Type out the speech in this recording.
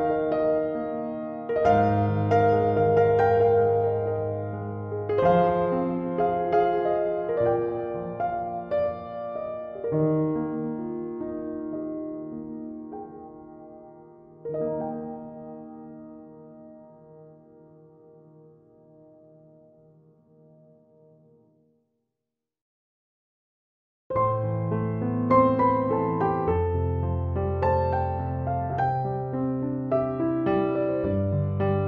(no speech)